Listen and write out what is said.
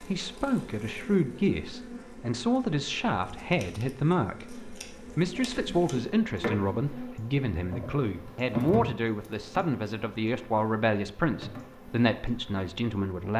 He spoke at a shrewd guess, and saw that his shaft had hit the mark. Mistress Fitzwalter's interest in Robin had given him the clue. It had more to do with the sudden visit of the erstwhile rebellious prince than that pinch-nosed gentleman would allow.